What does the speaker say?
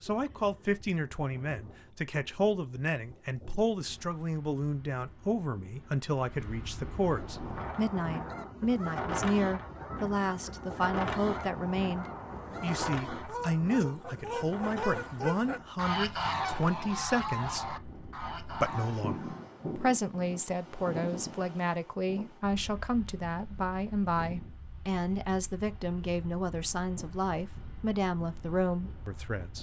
So I called 15 or 20 men to catch hold of the netting and pull the struggling balloon down over me until I could reach the cords. Midnight was near, the final hope that remained. You see, I knew I could hold my breath 120 seconds, but no longer. Presently, said Porthos phlegmatically, I shall come to that by and by. And as the victim gave no other signs of life, Madame left the room. Threads.